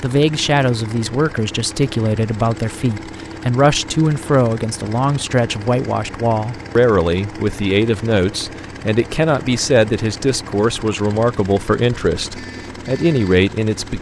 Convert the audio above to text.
The vague shadows of these workers gesticulated about their feet and rushed to and fro against a long stretch of whitewashed wall. Rarely, with the aid of notes, and it cannot be said that his discourse was remarkable for interest, at any rate in its